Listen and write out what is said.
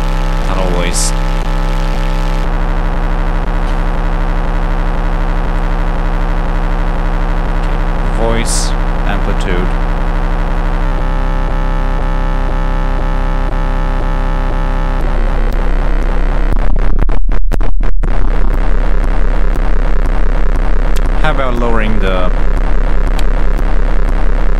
Not always. Okay. Voice, amplitude. How about lowering the